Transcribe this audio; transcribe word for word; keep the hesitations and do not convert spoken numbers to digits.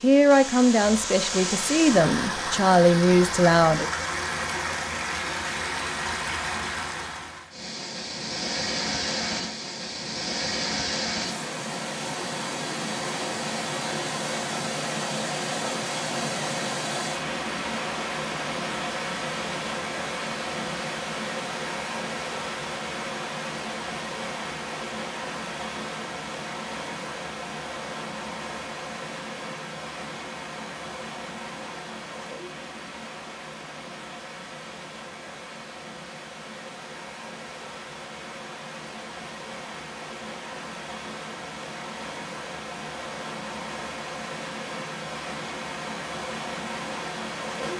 Here I come down specially to see them, Charlie mused aloud.